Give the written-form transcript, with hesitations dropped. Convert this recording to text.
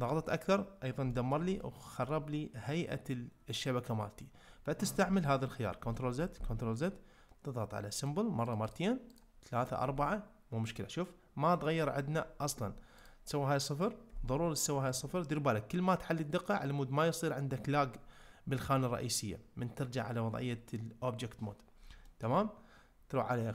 ضغطت اكثر ايضا دمر لي وخرب لي هيئة الشبكة مالتي. فتستعمل هذا الخيار كنترول زد تضغط على سمبل مرة مرتين 3 4 مو مشكلة. شوف ما تغير عندنا اصلا. تسوي هاي 0 ضروري تسوي هاي 0. دير بالك كل ما تحل الدقة على مود ما يصير عندك لاج بالخانة الرئيسية من ترجع على وضعية الاوبجكت مود. تمام. تروح على